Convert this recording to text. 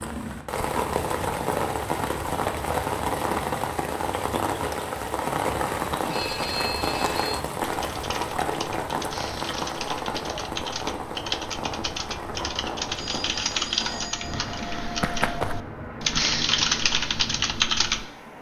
(no speech)